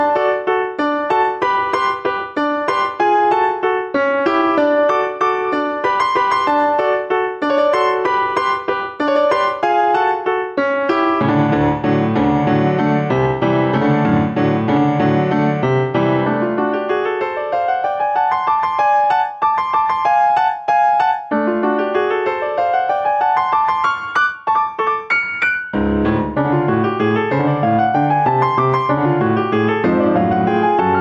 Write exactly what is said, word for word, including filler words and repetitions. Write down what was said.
(no speech)